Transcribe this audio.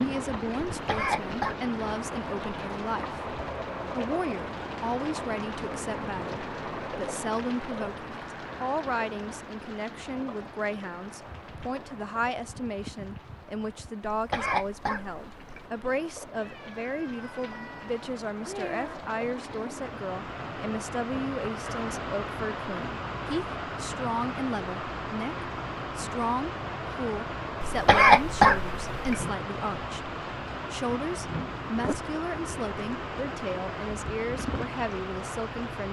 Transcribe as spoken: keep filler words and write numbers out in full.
He is a born sportsman and loves an open-air life. A warrior, always ready to accept battle, but seldom provoking it. All writings in connection with greyhounds point to the high estimation in which the dog has always been held. A brace of very beautiful bitches are Mister F. Ayer's Dorset Girl and Miss W. Easton's Oakford Queen. Teeth strong and level, neck strong, full, set well on the shoulders and slightly arched. Shoulders muscular and sloping, their tail and his ears were heavy with a silken fringe.